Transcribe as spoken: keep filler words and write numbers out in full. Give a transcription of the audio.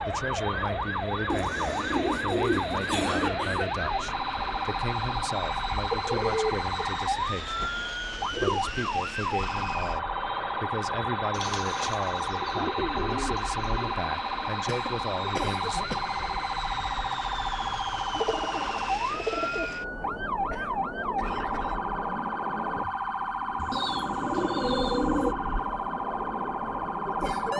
The treasury might be nearly bankrupt, the navy might be routed by the Dutch, the king himself might be too much given to dissipation, but his people forgave him all, because everybody knew that Charles would clap an honest citizen on the back and joke with all who came to see. Oh,